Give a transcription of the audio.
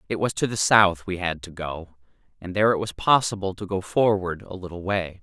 It was to the south we had to go, and there it was possible to go forward a little way.